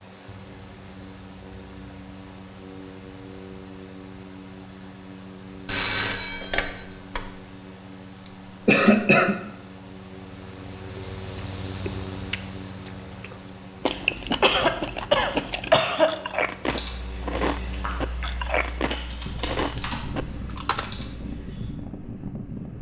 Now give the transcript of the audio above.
(no speech)